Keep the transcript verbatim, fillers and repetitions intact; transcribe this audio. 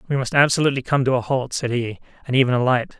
"We must absolutely come to a halt," said he, "and even alight.